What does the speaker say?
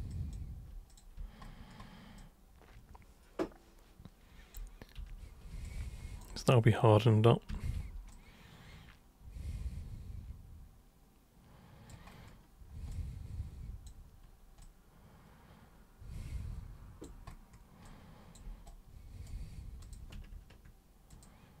So that'll be hardened up.